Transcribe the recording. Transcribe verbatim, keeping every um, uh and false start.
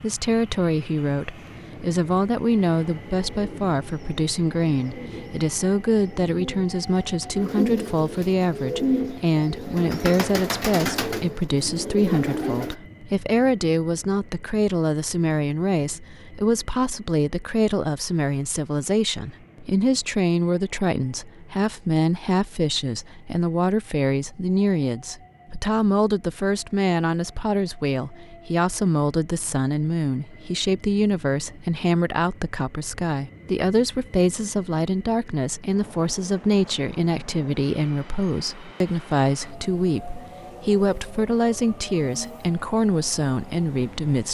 This territory, he wrote, is of all that we know the best by far for producing grain. It is so good that it returns as much as two hundred-fold for the average, and, when it bears at its best, it produces three hundred-fold. If Eridu was not the cradle of the Sumerian race, it was possibly the cradle of Sumerian civilization. In his train were the Tritons, half men, half fishes, and the water fairies, the Nereids. Ptah molded the first man on his potter's wheel. He also molded the sun and moon. He shaped the universe and hammered out the copper sky. The others were phases of light and darkness and the forces of nature in activity and repose. Signifies to weep. He wept fertilizing tears, and corn was sown and reaped amidst